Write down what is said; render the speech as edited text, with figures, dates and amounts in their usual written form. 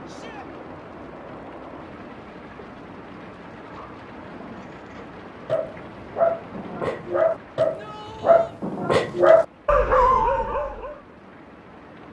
(no speech)